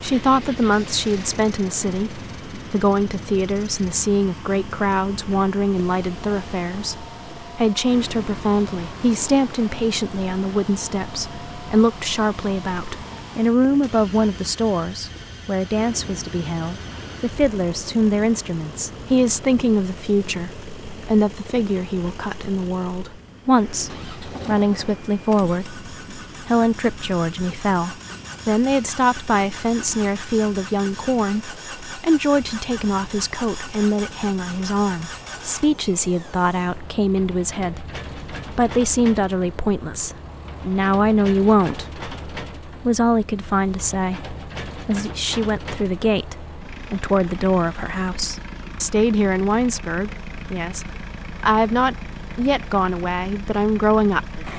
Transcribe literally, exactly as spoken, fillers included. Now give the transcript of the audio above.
She thought that the months she had spent in the city, the going to theaters and the seeing of great crowds wandering in lighted thoroughfares, had changed her profoundly. He stamped impatiently on the wooden steps and looked sharply about. In a room above one of the stores, where a dance was to be held, the fiddlers tuned their instruments. He is thinking of the future, and of the figure he will cut in the world. Once, running swiftly forward, Helen tripped George and he fell. Then they had stopped by a fence near a field of young corn, and George had taken off his coat and let it hang on his arm. Speeches he had thought out came into his head, but they seemed utterly pointless. "Now I know you won't," was all he could find to say, as she went through the gate and toward the door of her house. "Stayed here in Winesburg, yes. I've not yet gone away, but I'm growing up.